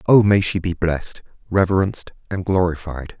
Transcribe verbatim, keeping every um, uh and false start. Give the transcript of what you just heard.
Oh, may she be blessed, reverenced, and glorified.